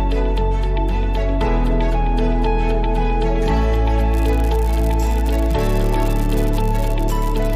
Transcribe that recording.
(no speech)